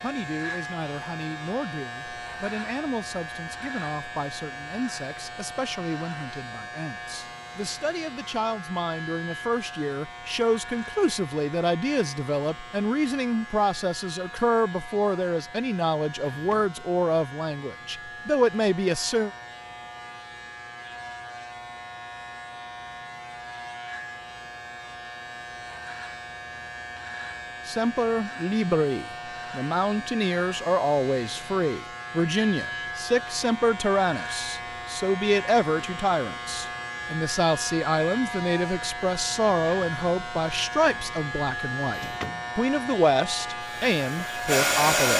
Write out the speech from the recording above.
Honeydew is neither honey nor dew, but an animal substance given off by certain insects, especially when hunted by ants. The study of the child's mind during the first year shows conclusively that ideas develop and reasoning processes occur before there is any knowledge of words or of language, though it may be assumed Semper Liberi. The mountaineers are always free. Virginia. Sic semper tyrannis. So be it ever to tyrants. In the South Sea Islands, the native expressed sorrow and hope by stripes of black and white. Queen of the West and Fourth Opera.